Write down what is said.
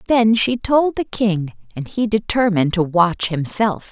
Then she told the king, and he determined to watch himself.